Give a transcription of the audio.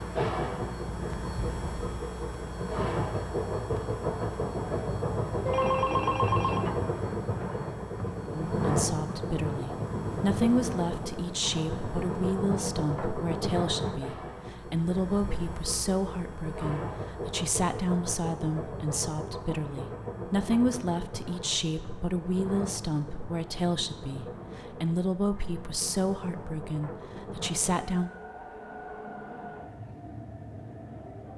And sobbed bitterly. Nothing was left to each sheep but a wee little stump where a tail should be, and Little Bo Peep was so heartbroken that she sat down beside them and sobbed bitterly. Nothing was left to each sheep but a wee little stump where a tail should be, and Little Bo Peep was so heartbroken that she sat down